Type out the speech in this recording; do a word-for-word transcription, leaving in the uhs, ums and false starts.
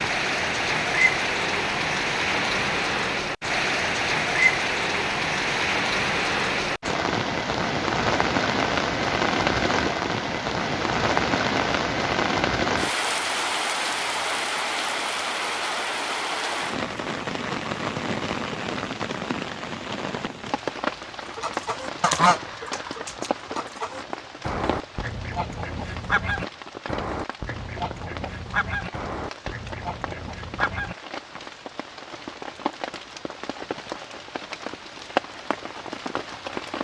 (no speech)